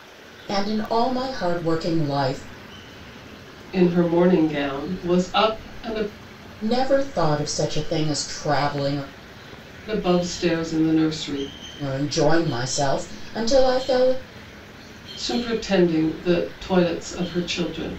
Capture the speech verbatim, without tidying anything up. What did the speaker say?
and in all my hard-working life, in her morning gown, was up and a never thought of such a thing as traveling above stairs in the nursery, or enjoying myself until I fell to pretending the toilets of her children.